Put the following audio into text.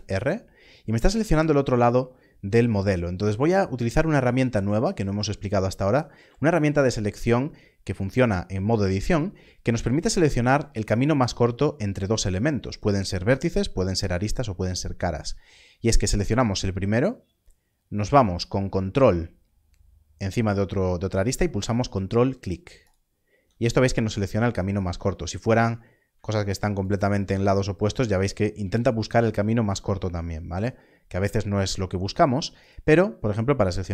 R y me está seleccionando el otro lado del modelo. Entonces voy a utilizar una herramienta nueva que no hemos explicado hasta ahora, una herramienta de selección que funciona en modo edición, que nos permite seleccionar el camino más corto entre dos elementos. Pueden ser vértices, pueden ser aristas o pueden ser caras. Y es que seleccionamos el primero, nos vamos con control encima de otra arista y pulsamos control clic. Y esto veis que nos selecciona el camino más corto. Si fueran cosas que están completamente en lados opuestos, ya veis que intenta buscar el camino más corto también, ¿vale? Que a veces no es lo que buscamos, pero, por ejemplo, para seleccionar